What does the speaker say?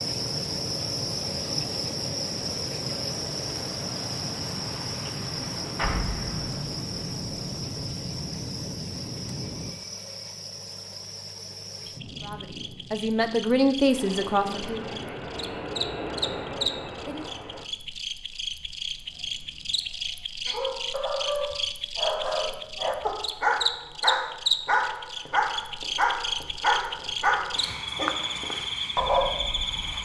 As he met the grinning faces across the field.